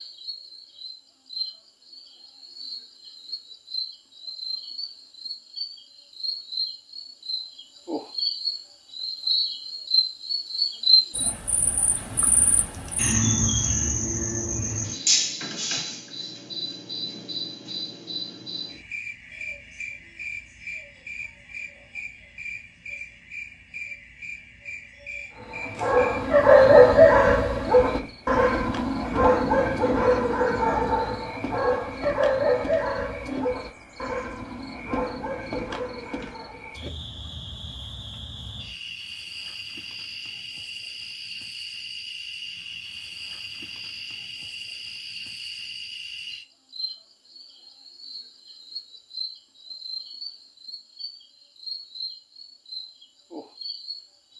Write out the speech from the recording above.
(no speech)